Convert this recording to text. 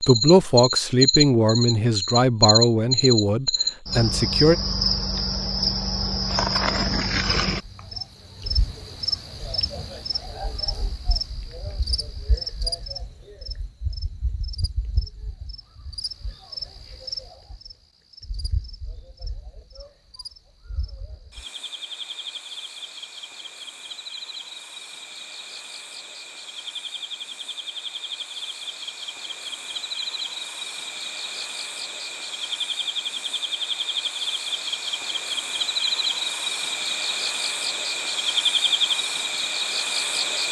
to Blue Fox sleeping warm in his dry burrow when he would, and secure.